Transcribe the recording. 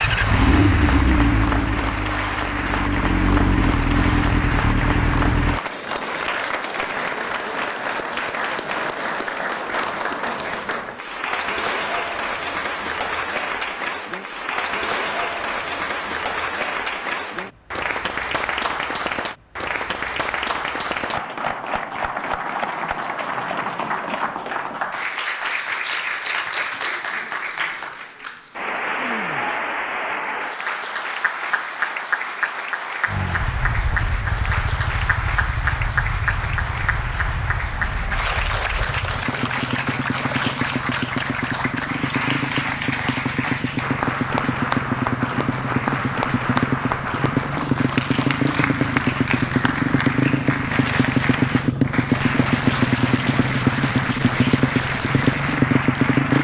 (no speech)